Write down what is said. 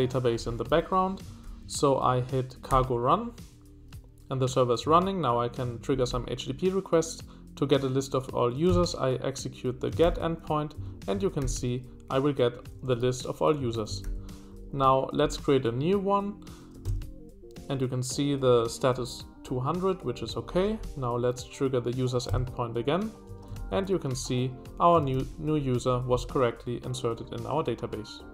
database in the background. So I hit cargo run and the server is running. Now I can trigger some HTTP requests. To get a list of all users, I execute the get endpoint and you can see I will get the list of all users. Now let's create a new one and you can see the status 200, which is okay. Now let's trigger the users endpoint again and you can see our new user was correctly inserted in our database.